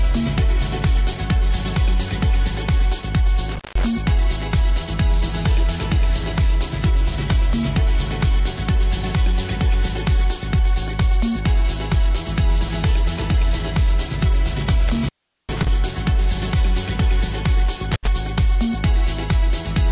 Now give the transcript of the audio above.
(no speech)